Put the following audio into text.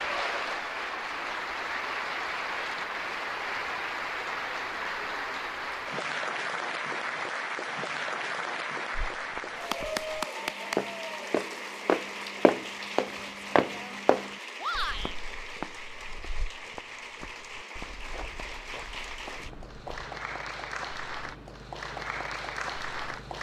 (no speech)